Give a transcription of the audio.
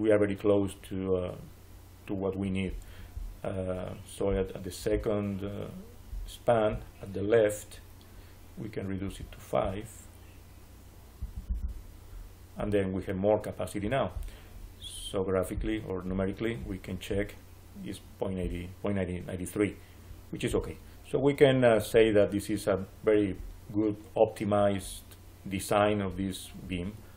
we are very close to what we need. So at the second span at the left, we can reduce it to 5, and then we have more capacity now. So graphically or numerically, we can check is 0.93, which is okay. So we can say that this is a very good optimized design of this beam.